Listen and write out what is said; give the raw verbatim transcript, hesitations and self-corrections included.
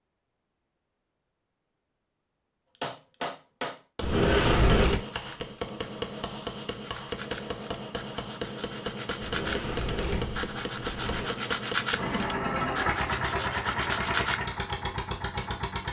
(no speech)